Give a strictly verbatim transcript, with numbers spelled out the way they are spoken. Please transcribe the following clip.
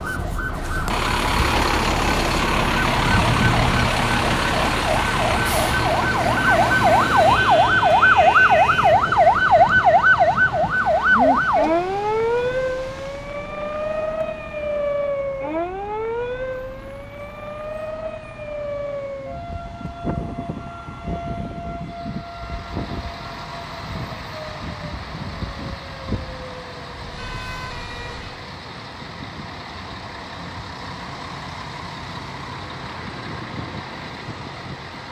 (no speech)